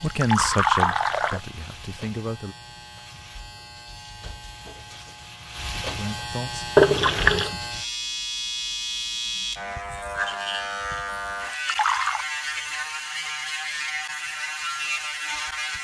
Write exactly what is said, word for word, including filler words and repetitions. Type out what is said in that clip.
What can such a battery have to think about? The thoughts?